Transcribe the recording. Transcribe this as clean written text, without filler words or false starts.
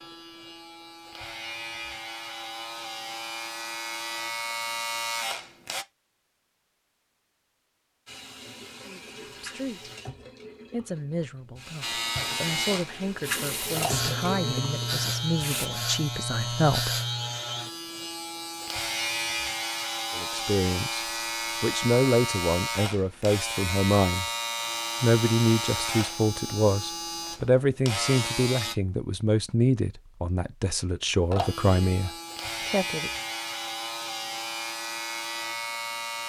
Street. It's a miserable dump, and I sort of hankered for a place to hide in that was as miserable and cheap as I felt. An experience which no later one ever effaced from her mind. Nobody knew just whose fault it was, but everything seemed to be lacking that was most needed on that desolate shore of the Crimea. Carefully.